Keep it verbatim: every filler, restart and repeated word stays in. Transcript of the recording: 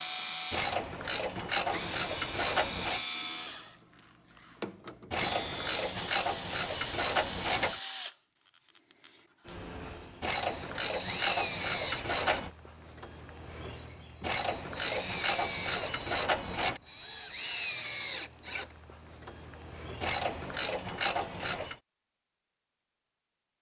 (no speech)